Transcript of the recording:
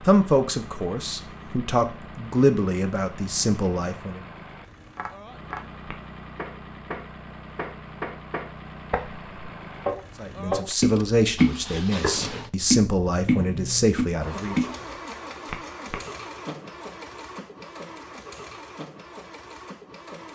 Some folks, of course, who talk glibly about the simple life and excitements of civilization which they miss, the simple life when it is safely out of reach.